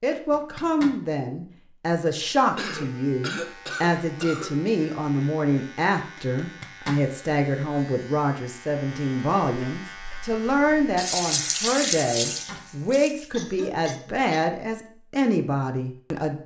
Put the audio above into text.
It will come then as a shock to you, as it did to me on the morning after I had staggered home with Roger's 17 volumes, to learn that on her day, wigs could be as bad as anybody.